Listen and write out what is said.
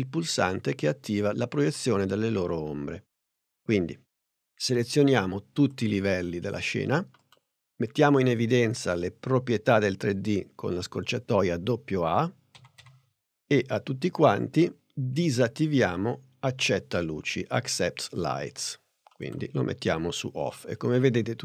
il pulsante che attiva la proiezione delle loro ombre. Quindi selezioniamo tutti i livelli della scena, mettiamo in evidenza le proprietà del 3D con la scorciatoia AA e a tutti quanti disattiviamo Accetta luci, Accept Lights. Quindi lo mettiamo su Off e come vedete